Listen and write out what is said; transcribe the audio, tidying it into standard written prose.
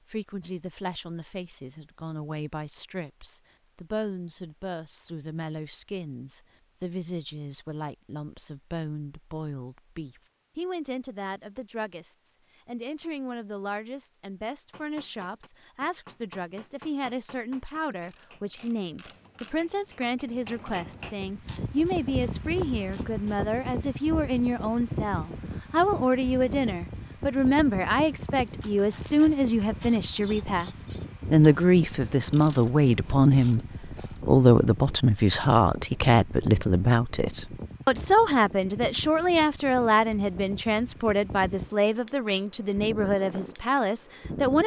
Frequently the flesh on the faces had gone away by strips. The bones had burst through the mellow skins. The visages were like lumps of boned, boiled beef. He went into that of the druggist's, and entering one of the largest and best furnished shops, asked the druggist if he had a certain powder, which he named. The princess granted his request, saying, "You may be as free here, good mother, as if you were in your own cell. I will order you a dinner, but remember, I expect you as soon as you have finished your repast." Then the grief of this mother weighed upon him, although at the bottom of his heart he cared but little about it. It so happened that shortly after Aladdin had been transported by the slave of the ring to the neighborhood of his palace, that one